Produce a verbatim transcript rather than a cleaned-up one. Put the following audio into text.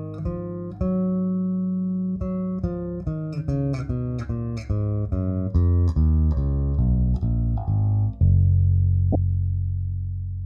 (no speech)